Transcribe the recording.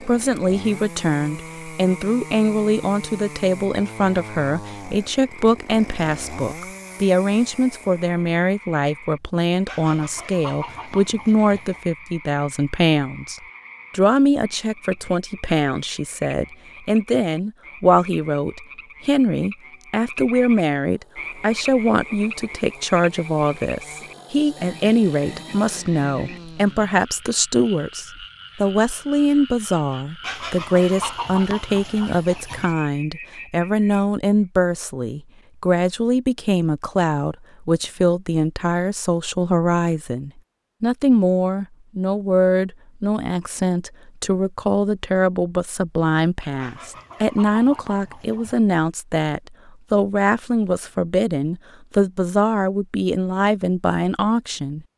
Presently he returned, and threw angrily onto the table in front of her a checkbook and passbook. The arrangements for their married life were planned on a scale which ignored the £50,000. "Draw me a check for £20, she said, and then, while he wrote, "Henry, after we're married, I shall want you to take charge of all this. He, at any rate, must know, and perhaps the stewards." The Wesleyan Bazaar, the greatest undertaking of its kind ever known in Bursley, gradually became a cloud which filled the entire social horizon. Nothing more, no word, no accent to recall the terrible but sublime past. At 9 o'clock it was announced that, though raffling was forbidden, the bazaar would be enlivened by an auction.